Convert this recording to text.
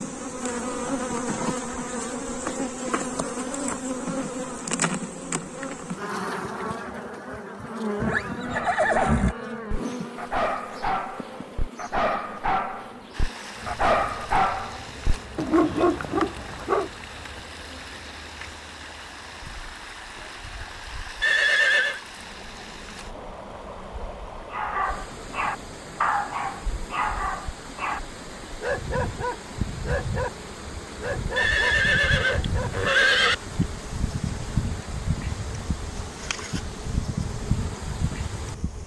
(no speech)